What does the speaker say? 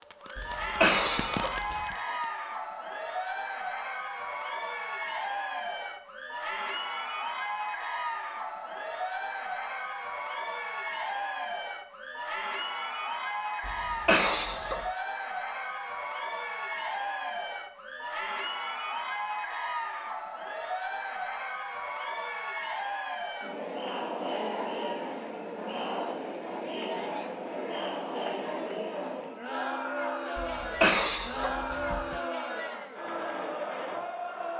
(no speech)